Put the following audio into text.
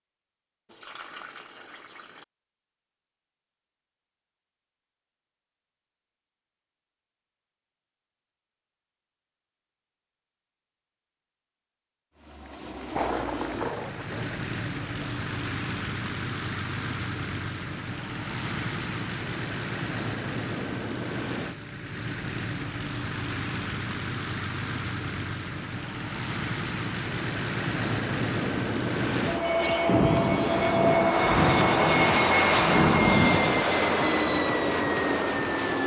(no speech)